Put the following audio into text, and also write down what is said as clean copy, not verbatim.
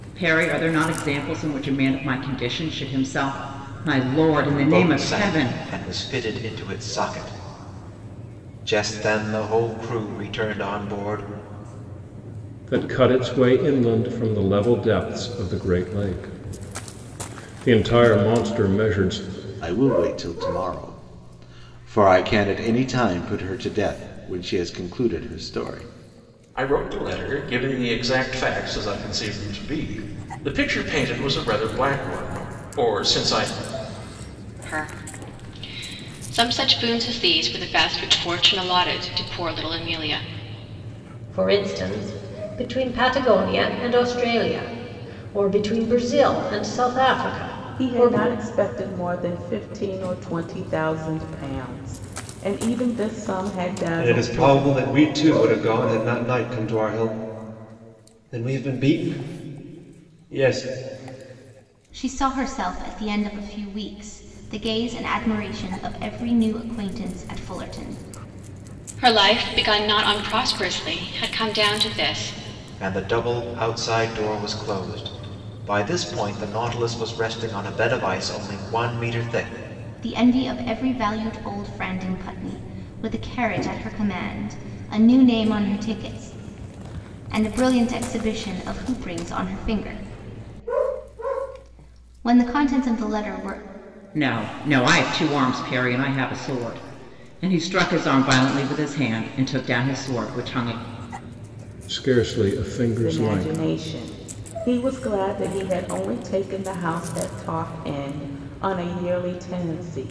Perry, are there not examples in which a man of my condition should himself... My lord, in the name of heaven... and was fitted into its socket. Just then the whole crew returned on board. That cut its way inland from the level depths of the Great Lake. The entire monster measured... I will wait till tomorrow, for I can at any time put her to death when she has concluded her story. I wrote the letter, giving the exact facts as I conceived them to be. The picture painted was a rather black one, or since I... Her. Some such boons as these were the bastard fortune allotted to poor little Amelia. For instance, between Patagonia and Australia, or between Brazil and South Africa. He had not expected more than 15,000 or 20,000 pounds, and even this sum had dazzled. It is probable that we too would have gone had not night come to our help. Then we have been beaten? Yes. She saw herself at the end of a few weeks, the gaze and admiration of every new acquaintance at Fullerton. Her life, begun not unprosperously, had come down to this. And the double outside door was closed. By this point, the Nautilus was resting on a bed of ice only 1 meter thick. The envy of every valued old friend in Putney, with a carriage at her command, a new name on her tickets, and a brilliant exhibition of hoop rings on her finger. When the contents of the letter were... No, I have 2 arms, Perry, and I have a sword. And he struck his arm violently with his hand and took down his sword, which hung scarcely a finger's length. Imagination. He was glad that he had only taken the house at Talk End on a yearly tenancy,